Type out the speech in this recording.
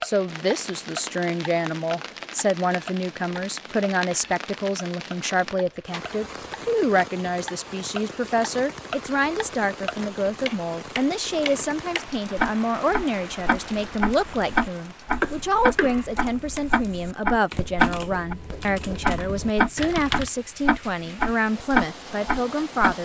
"So this is the strange animal," said one of the newcomers, putting on his spectacles and looking sharply at the captive. "Do you recognize the species, Professor?" "Its rind is darker from the growth of mold, and this shade is sometimes painted on more ordinary cheddars to make them look like coon, which always brings a 10% premium above the general run." American Cheddar was made soon after 1620 around Plymouth by Pilgrim Fathers